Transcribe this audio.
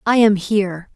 I am here.